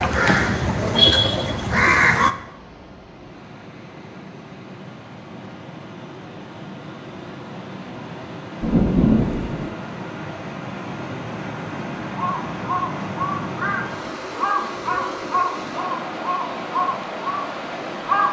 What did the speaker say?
(no speech)